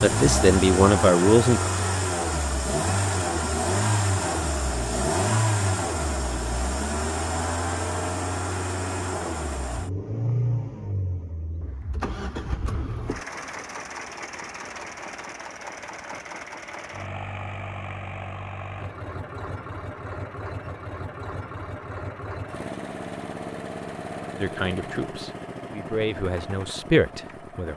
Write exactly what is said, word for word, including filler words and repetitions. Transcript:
Let this then be one of our rules and kind of troops. Be brave who has no spirit, whether